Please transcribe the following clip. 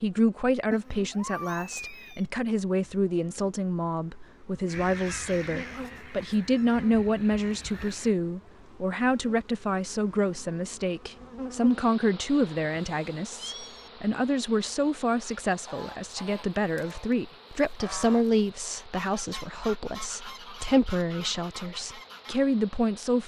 He grew quite out of patience at last, and cut his way through the insulting mob with his rival's saber, but he did not know what measures to pursue, or how to rectify so gross a mistake. Some conquered 2 of their antagonists, and others were so far successful as to get the better of 3. Stripped of summer leaves, the houses were hopeless, temporary shelters. Carried the point so